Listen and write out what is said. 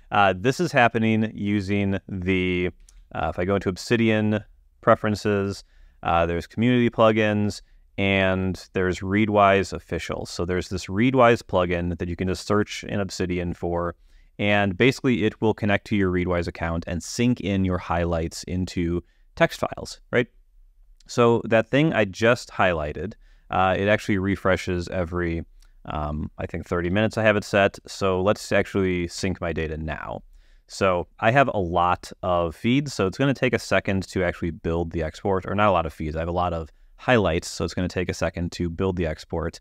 This is happening using the, if I go into Obsidian preferences, there's community plugins, and there's Readwise Official. So there's this Readwise plugin that you can just search in Obsidian for, and basically it will connect to your Readwise account and sync in your highlights into text files, right? So that thing I just highlighted, it actually refreshes every, I think 30 minutes I have it set. So let's actually sync my data now. So I have a lot of feeds, so it's going to take a second to actually build the export, or not a lot of feeds. I have a lot of highlights, so it's going to take a second to build the export.